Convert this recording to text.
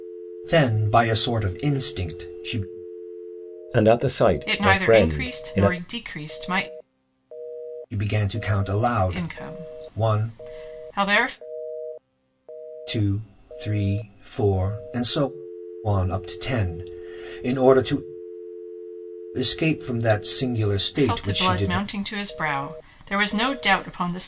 Then, by a sort of instinct, she... And at the sight, it neither increased nor decreased my... She began to count aloud. Income. 1. How there... 2, 3, 4, and so on up to 10, in order to escape from that singular state which she did. Felt the blood mounting to his brow. There was no doubt upon this.